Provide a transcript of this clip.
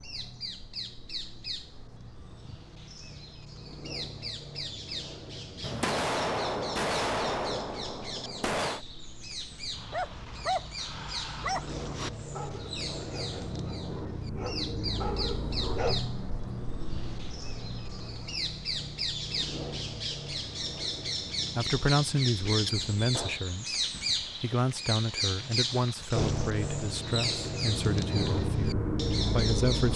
After pronouncing these words with immense assurance, he glanced down at her and at once fell a prey to distress and certitude and fear. By his efforts